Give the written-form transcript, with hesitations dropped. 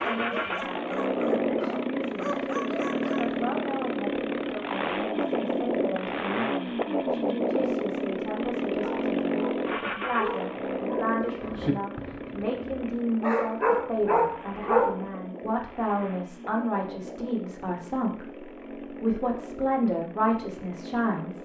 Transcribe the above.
She, make him deem himself a favoured and a happy man. What foulness unrighteous deeds are sunk, with what splendour righteousness shines!